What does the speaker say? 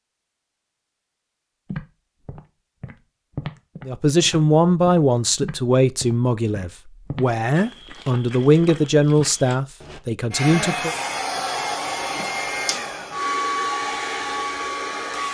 The opposition 1 by 1 slipped away to Mogilev, where, under the wing of the General Staff, they continued to